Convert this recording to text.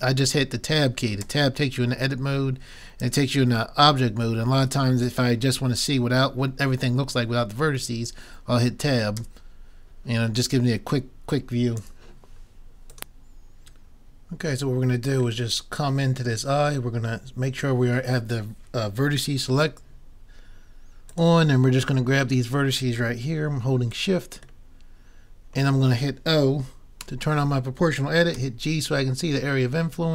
I just hit the tab key. The tab takes you into edit mode, and it takes you into object mode. And a lot of times, if I just want to see what everything looks like without the vertices, I'll hit tab. You know, it just gives me a quick view. Okay, so what we're going to do is just come into this eye. We're going to make sure we have the vertices select on, and we're just going to grab these vertices right here. I'm holding shift, and I'm going to hit O to turn on my proportional edit. Hit G so I can see the area of influence.